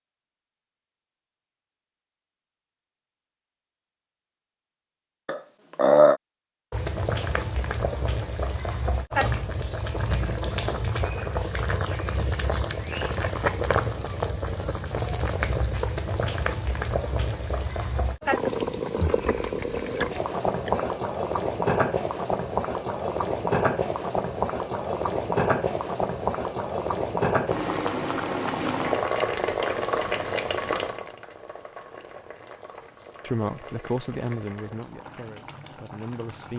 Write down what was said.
To remark, the course of the Amazon was not yet furrowed, but a numberless steamers